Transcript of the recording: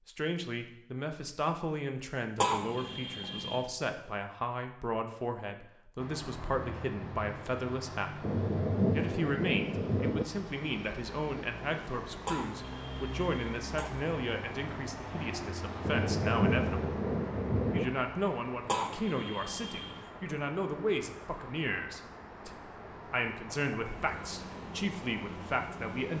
Strangely, the Mephistophelian trend of the lower features was offset by a high, broad forehead, though this was partly hidden by a featherless hat. Yet if he remained, it would simply mean that his own and Hagthorpe's crews would join in the Saturnalia and increase the hideousness of events now inevitable. "You do not know on what volcano you are sitting. You do not know the ways of buccaneers." "I am concerned with facts, chiefly with the fact that we entered